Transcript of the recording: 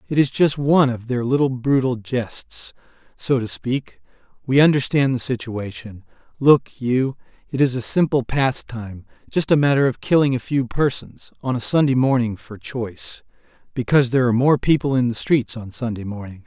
It is just one of their little brutal jests, so to speak. We understand the situation. Look, you, it is a simple pastime, just a matter of killing a few persons on a Sunday morning for choice, because there are more people in the streets on Sunday morning.